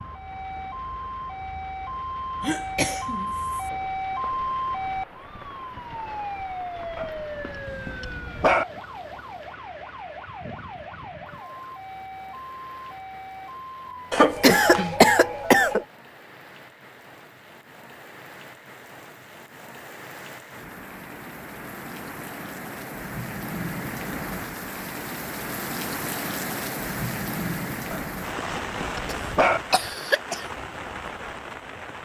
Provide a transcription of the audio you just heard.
(no speech)